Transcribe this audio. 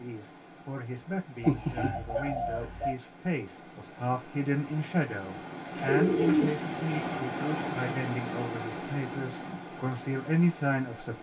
east, for his back being turned to the window, his face was half hidden in shadow, and in case of need he could, by bending over his papers, conceal any sign of surprise.